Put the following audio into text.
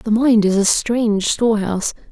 The mind is a strange storehouse,